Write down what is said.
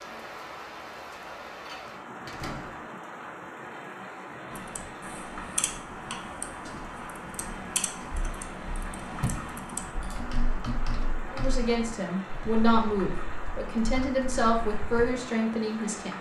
Against him would not move, but contented himself with further strengthening his camp.